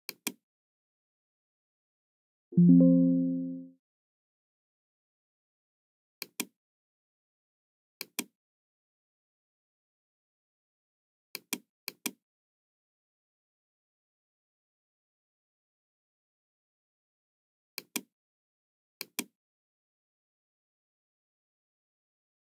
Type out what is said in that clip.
(no speech)